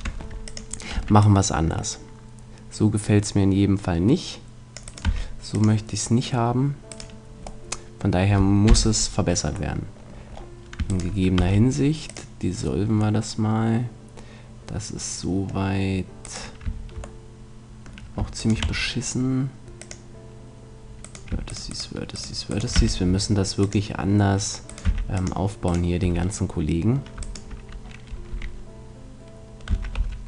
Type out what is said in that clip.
machen wir es anders. So gefällt es mir in jedem Fall nicht. So möchte ich es nicht haben. Von daher muss es verbessert werden. In gegebener Hinsicht dissolven wir das mal. Das ist soweit auch ziemlich beschissen. Vertices. Wir müssen das wirklich anders aufbauen hier, den ganzen Kollegen.